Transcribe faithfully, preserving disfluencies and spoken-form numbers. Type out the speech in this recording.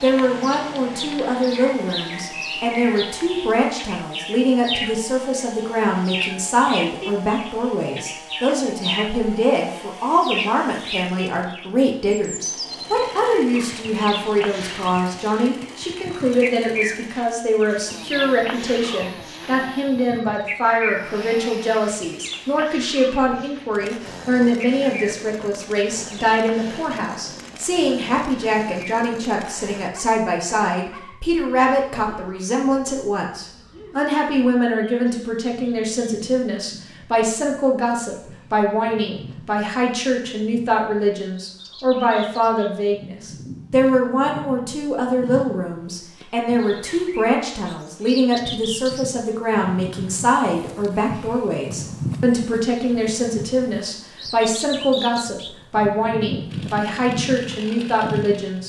There were one or two other little rooms, and there were two branch tunnels leading up to the surface of the ground, making side or back doorways. Those are to help him dig, for all the Marmot family are great diggers. What other use do you have for those claws, Johnny? She concluded that it was because they were of secure reputation, not hemmed in by the fire of provincial jealousies, nor could she upon inquiry learn that many of this reckless race died in the poorhouse. Seeing Happy Jack and Johnny Chuck sitting up side by side, Peter Rabbit caught the resemblance at once. Unhappy women are given to protecting their sensitiveness by cynical gossip, by whining, by high church and new thought religions, or by a fog of vagueness. There were one or two other little rooms, and there were two branch tunnels leading up to the surface of the ground, making side or back doorways. Given to protecting their sensitiveness by cynical gossip, by whining, by high church and new thought religions,